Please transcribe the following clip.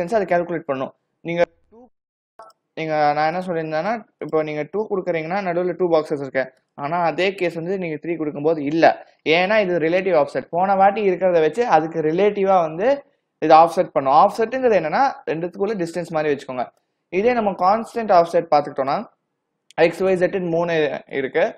அதை கால்குலேட் பண்ணும். நான் என்ன சொல்லியிருந்தேன்னா, இப்போ நீங்கள் 2 கொடுக்குறீங்கன்னா நடுவில் 2 பாக்ஸஸ் இருக்கு. ஆனால் அதே கேஸ் வந்து நீங்கள் 3 கொடுக்கும்போது இல்லை. ஏன்னா இது ரிலேட்டிவ் ஆஃப்செட். போன வாட்டி இருக்கிறத வச்சு அதுக்கு ரிலேட்டிவாக வந்து இது ஆஃப்செட் பண்ணும். ஆஃப்செட்டுங்கிறது என்னன்னா ரெண்டுத்துக்குள்ள டிஸ்டன்ஸ் மாதிரி வச்சுக்கோங்க. இதே நம்ம கான்ஸ்டன்ட் ஆஃப்செட் பார்த்துக்கிட்டோம்னா XYZ 3 இருக்கு.